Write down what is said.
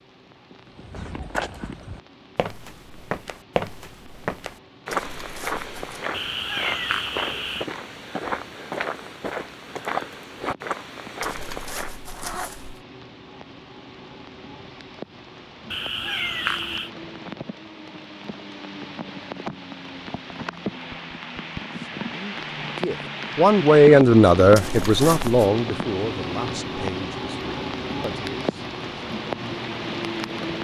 One way and another, it was not long before the last page was written.